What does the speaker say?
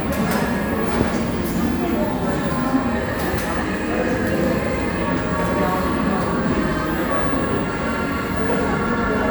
(no speech)